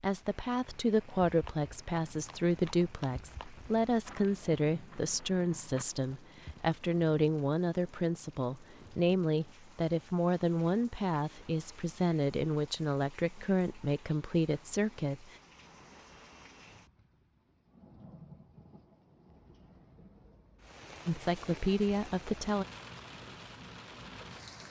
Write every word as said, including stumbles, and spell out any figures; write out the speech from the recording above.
As the path to the quadruplex passes through the duplex, let us consider the Stearns system, after noting one other principle, namely, that if more than one path is presented in which an electric current may complete its circuit, Encyclopedia of the Tele